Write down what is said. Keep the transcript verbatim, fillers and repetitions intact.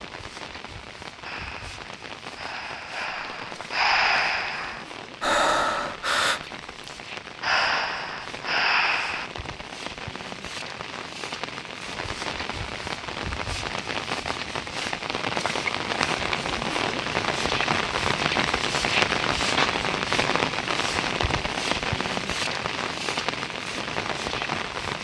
(no speech)